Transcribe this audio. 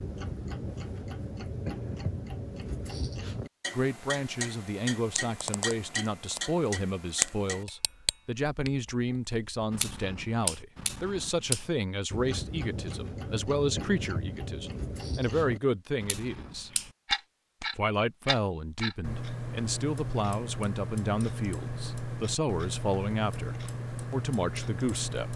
Great branches of the Anglo-Saxon race do not despoil him of his spoils. The Japanese dream takes on substantiality. There is such a thing as race egotism, as well as creature egotism, and a very good thing it is. Twilight fell and deepened, and still the plows went up and down the fields, the sowers following after, or to march the goose step.